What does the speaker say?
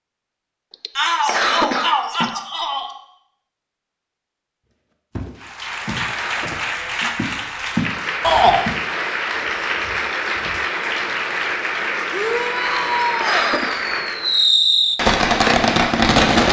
Ow!